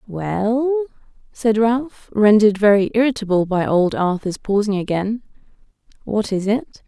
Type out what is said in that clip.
"Well?" said Ralph, rendered very irritable by old Arthur's pausing again. "What is it?"